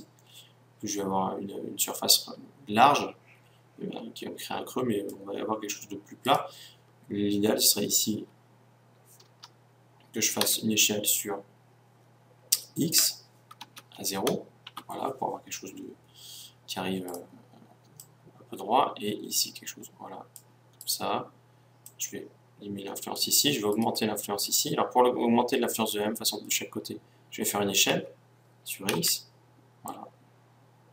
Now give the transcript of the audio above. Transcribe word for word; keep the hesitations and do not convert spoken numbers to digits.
je vais avoir une, une surface large qui va me créer un creux, mais on va avoir quelque chose de plus plat. L'idéal serait ici que je fasse une échelle sur X à zéro, voilà, pour avoir quelque chose de, qui arrive un peu droit, et ici quelque chose, voilà, comme ça. Je vais éliminer l'influence ici, je vais augmenter l'influence ici. Alors pour augmenter l'influence de la même façon de chaque côté, je vais faire une échelle sur X, voilà.